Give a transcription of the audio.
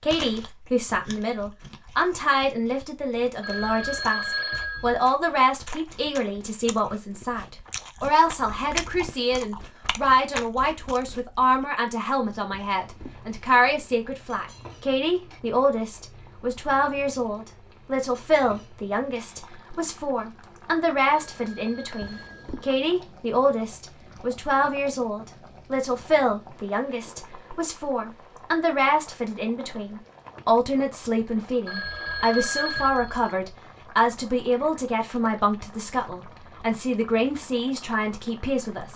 Katy, who sat in the middle, untied and lifted the lid of the largest basket, while all the rest peeped eagerly to see what was inside. "Or else I'll head a crusade, and ride on a white horse with armour and a helmet on my head, and carry a sacred flag." Katy, the oldest, was 12 years old; little Phil, the youngest, was 4, and the rest fitted in between. Katy, the oldest, was 12 years old; little Phil, the youngest, was 4, and the rest fitted in between. Alternate sleep and feeding, I was so far recovered as to be able to get from my bunk to the scuttle, and see the green seas trying to keep pace with us.